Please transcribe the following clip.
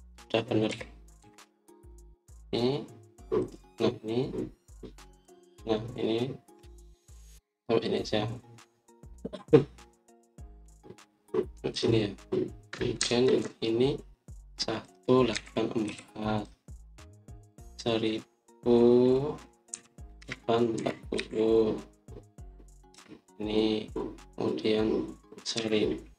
udah bener. Ini ini sampai ini aja sini ya. Kemudian ini 184 1040 ini, kemudian 1000